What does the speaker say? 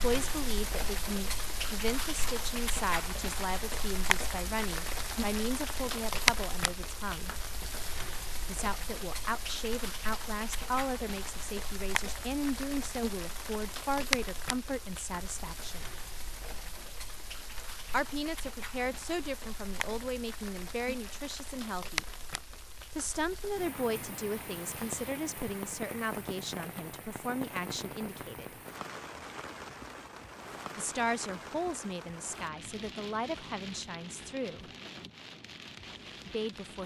Toys believe that they can prevent the stitch inside, which is liable to be induced by running, by means of holding a pebble under the tongue. This outfit will outshave and outlast all other makes of safety razors, and in doing so will afford far greater comfort and satisfaction. Our peanuts are prepared so different from the old way, making them very nutritious and healthy. To stump another boy to do a thing is considered as putting a certain obligation on him to perform the action indicated. The stars are holes made in the sky so that the light of heaven shines through. Bathe before